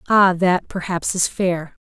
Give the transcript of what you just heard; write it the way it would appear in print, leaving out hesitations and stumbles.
Ah, that perhaps is fair.